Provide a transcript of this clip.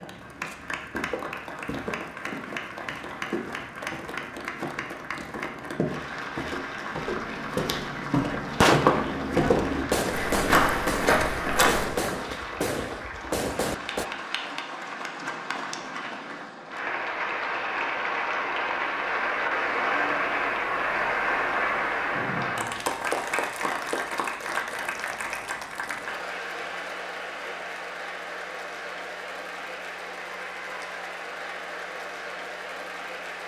(no speech)